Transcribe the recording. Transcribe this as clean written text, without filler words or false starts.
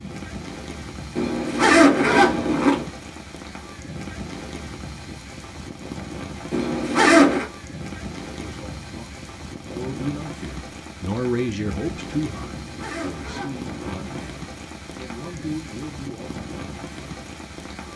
Nor raise your hopes too high.